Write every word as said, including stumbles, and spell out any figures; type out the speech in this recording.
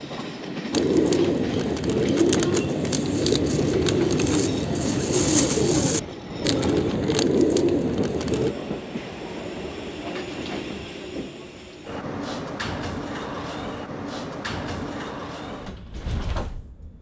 (no speech)